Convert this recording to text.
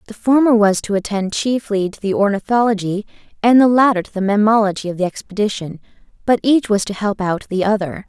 The former was to attend chiefly to the ornithology and the latter to the mammalogy of the expedition, but each was to help out the other.